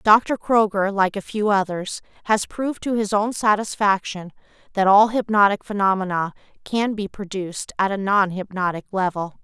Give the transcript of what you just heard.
Dr. Kroger, like a few others, has proved to his own satisfaction that all hypnotic phenomena can be produced at a non-hypnotic level.